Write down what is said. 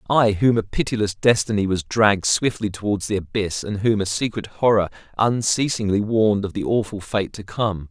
I, whom a pitiless destiny was dragged swiftly towards the abyss, and whom a secret horror unceasingly warned of the awful fate to come.